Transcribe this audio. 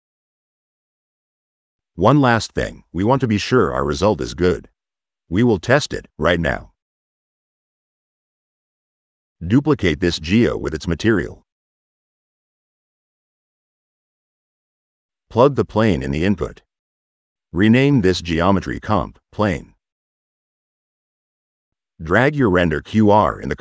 One last thing, we want to be sure our result is good. We will test it right now. Duplicate this geo with its material. Plug the plane in the input. Rename this geometry comp plane. Drag your render QR in the